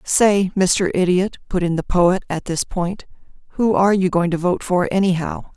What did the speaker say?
"Say, Mr. Idiot," put in the poet at this point, "who are you going to vote for anyhow?"